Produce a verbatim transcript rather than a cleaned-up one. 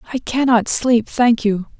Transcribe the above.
I cannot sleep, thank you.